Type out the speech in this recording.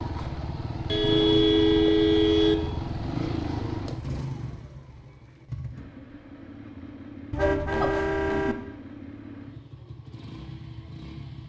(no speech)